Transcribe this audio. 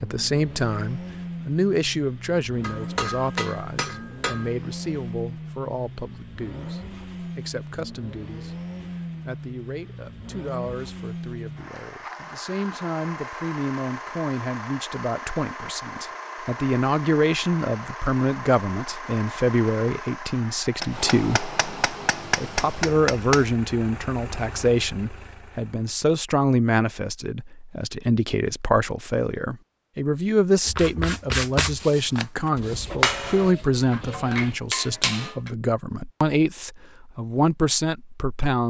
At the same time, a new issue of Treasury notes was authorized and made receivable for all public dues, except custom duties, at the rate of $2 for 3 of the old. At the same time, the premium on coin had reached about 20%. At the inauguration of the permanent government in February 1862, a popular aversion to internal taxation had been so strongly manifested as to indicate its partial failure. A review of this statement of the legislation of Congress will clearly present the financial system of the government. 1/8 of 1% per pound